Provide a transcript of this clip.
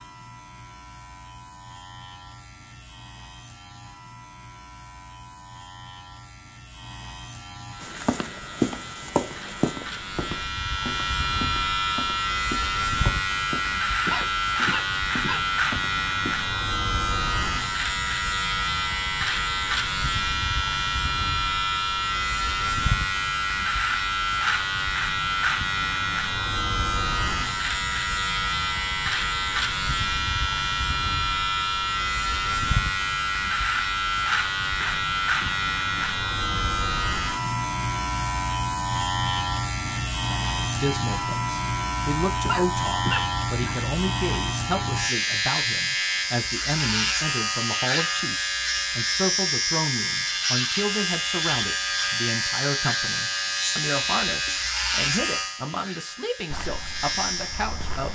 Dismal place. He looked to O Tar, but he could only gaze helplessly about him as the enemy entered from the Hall of Chiefs and circled the throne room until they had surrounded the entire company. "Your Highness, and hid it among the sleeping silks upon the couch of